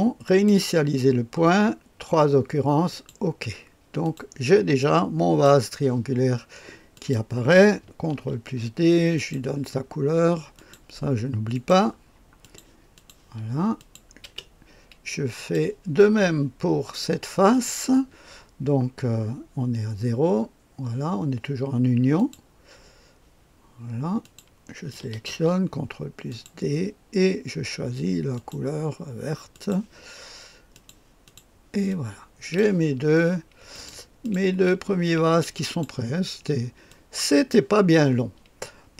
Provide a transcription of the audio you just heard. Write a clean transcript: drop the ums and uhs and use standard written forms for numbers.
Réinitialiser le point, 3 occurrences, OK. Donc j'ai déjà mon vase triangulaire qui apparaît. CTRL+D, je lui donne sa couleur, ça je n'oublie pas. Voilà. Je fais de même pour cette face. Donc on est à 0. Voilà, on est toujours en union. Voilà. Je sélectionne, CTRL+D et je choisis la couleur verte. Et voilà, j'ai mes deux premiers vases qui sont prêts. C'était pas bien long.